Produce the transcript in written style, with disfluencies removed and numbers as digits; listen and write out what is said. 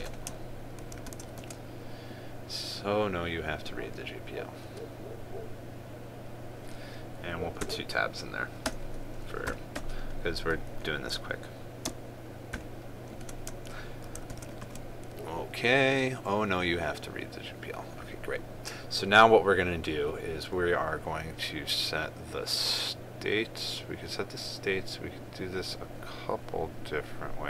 So no, you have to read the GPL. And we'll put 2 tabs in there because we're doing this quick. Okay. Oh no, you have to read the GPL. Okay, great. So now what we're going to do is we are going to set the states. We can set the states. We can do this a couple different ways.